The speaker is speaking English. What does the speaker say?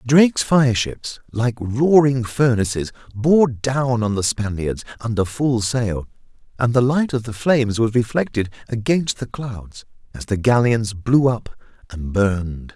Drake's fireships, like roaring furnaces, bore down on the Spaniards under full sail, and the light of the flames was reflected against the clouds as the galleons blew up and burned.